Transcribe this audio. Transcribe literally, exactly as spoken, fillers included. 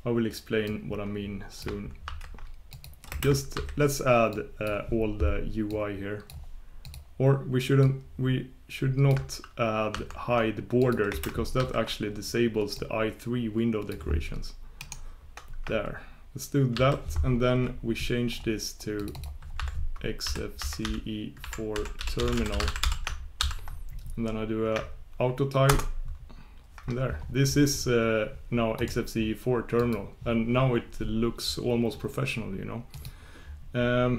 I will explain what I mean soon. Just let's add uh, all the U I here. Or we shouldn't, we should not add hide borders, because that actually disables the I three window decorations. There, let's do that, and then we change this to X F C E for terminal. And then I do a auto type. There, this is uh, now X F C E four terminal, and now it looks almost professional, you know. Um,